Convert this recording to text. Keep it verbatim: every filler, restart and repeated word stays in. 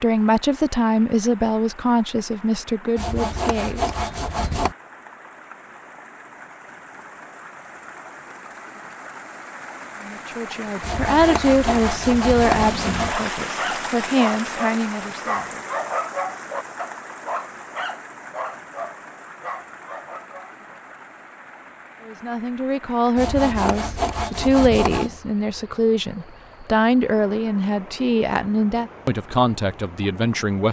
During much of the time, Isabelle was conscious of Mister Goodwood's gaze. In the churchyard, her attitude had a singular absence of purpose, her hands hanging at her sides. There was nothing to recall her to the house. The two ladies, in their seclusion, dined early and had tea at an indefinite point of contact of the adventuring West